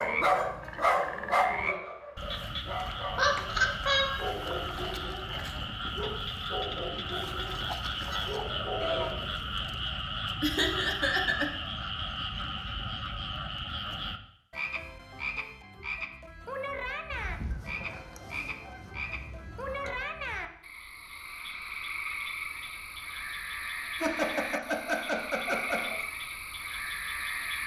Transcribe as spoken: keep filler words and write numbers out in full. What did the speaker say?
(no speech)